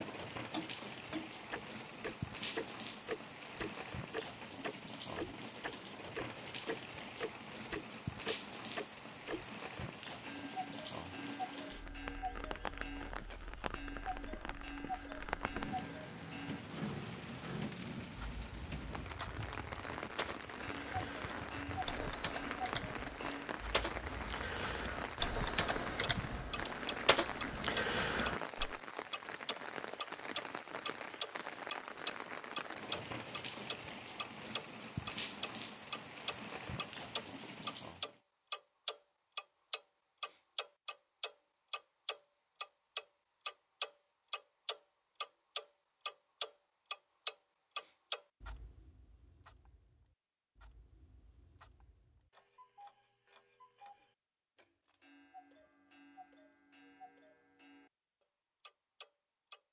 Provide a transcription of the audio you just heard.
(no speech)